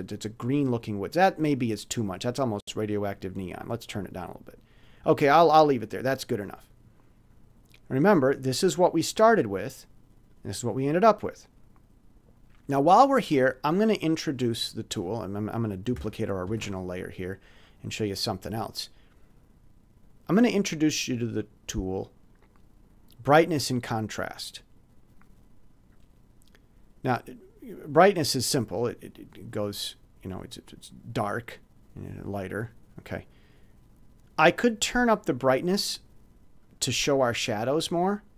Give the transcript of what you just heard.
It's a green looking wood. That maybe is too much. That's almost radioactive neon. Let's turn it down a little bit. Okay, I'll leave it there. That's good enough. Remember, this is what we started with. This is what we ended up with. Now, while we're here, I'm going to introduce the tool. I'm going to duplicate our original layer here and show you something else. I'm going to introduce you to the tool Brightness and Contrast. Now, brightness is simple. It goes, you know, it's dark and lighter. Okay. I could turn up the brightness to show our shadows more,